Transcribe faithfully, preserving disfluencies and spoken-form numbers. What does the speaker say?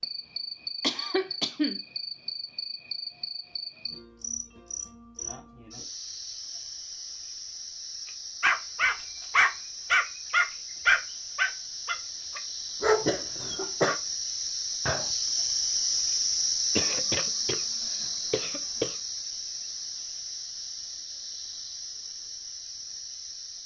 (no speech)